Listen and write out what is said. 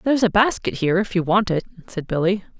"There's a basket here if you want it," said Billy.